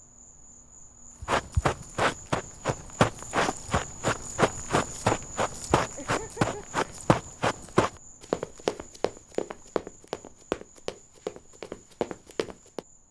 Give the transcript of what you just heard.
(no speech)